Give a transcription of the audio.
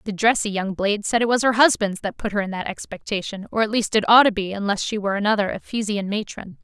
The dressy young blade said it was her husband's that put her in that expectation, or at least it ought to be, unless she were another Ephesian matron.